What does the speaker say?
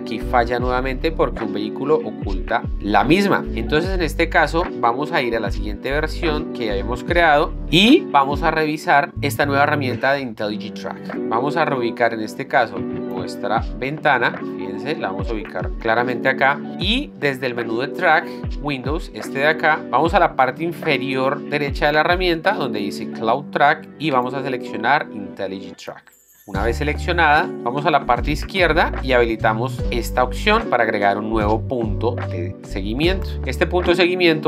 Aquí falla nuevamente porque un vehículo oculta la misma. Entonces en este caso vamos a ir a la siguiente versión que ya habíamos creado y vamos a revisar esta nueva herramienta de IntelliJ Track. Vamos a reubicar en este caso nuestra ventana, fíjense, la vamos a ubicar claramente acá, y desde el menú de Track, Windows, este de acá, vamos a la parte inferior derecha de la herramienta donde dice Cloud Track y vamos a seleccionar IntelliJ Track. Una vez seleccionada, vamos a la parte izquierda y habilitamos esta opción para agregar un nuevo punto de seguimiento. Este punto de seguimiento